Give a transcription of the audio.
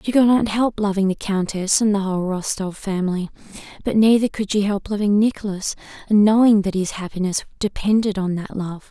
You could not help loving the Countess and the whole Rostov family, but neither could you help loving Nicholas and knowing that his happiness depended on that love.